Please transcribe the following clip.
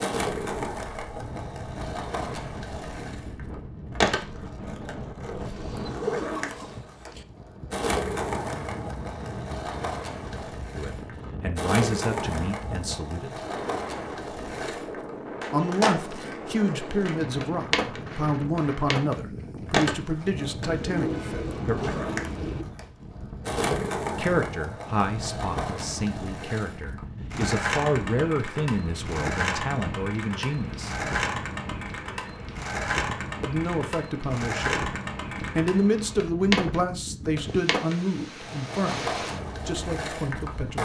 And rises up to meet and salute it. On the left, huge pyramids of rock, piled one upon another, produced a prodigious titanic effect. Character, high, spotless, saintly character, is a far rarer thing in this world than talent or even genius. With no effect upon their shade, and in the midst of the windy blasts they stood unmoved and firm, just like 20-foot petrol.